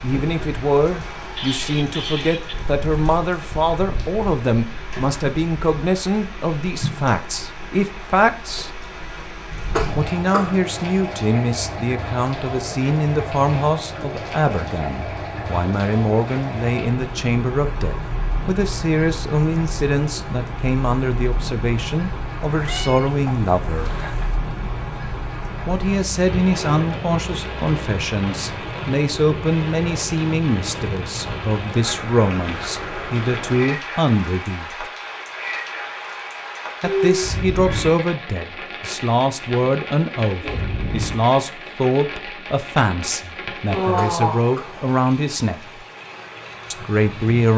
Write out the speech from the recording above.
Even if it were, you seem to forget that her mother, father, all of them must have been cognizant of these facts. If facts... What he now hears new to him is the account of a scene in the farmhouse of Abergann, while Mary Morgan lay in the chamber of death, with a series of incidents that came under the observation of her sorrowing lover. What he has said in his unconscious confessions lays open many seeming mysteries of this romance, hitherto unrevealed. At this he drops over dead, his last word an oath, his last thought a fancy that there is a rope around his neck. Drapery